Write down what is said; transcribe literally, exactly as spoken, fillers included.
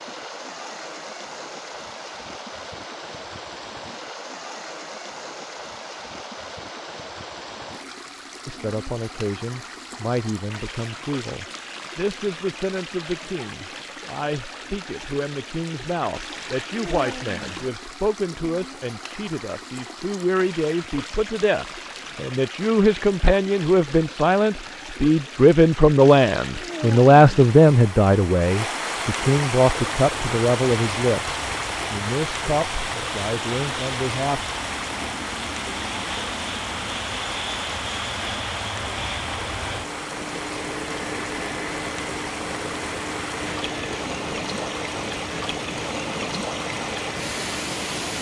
That upon occasion might even become cruel. This is the sentence of the king. I speak it who am the king's mouth, that you white men who have spoken to us and cheated us these two weary days be put to death, and that you his companion who have been silent be driven from the land. When the last of them had died away, the king brought the cup to the level of his lips. In this cup, which I drink on behalf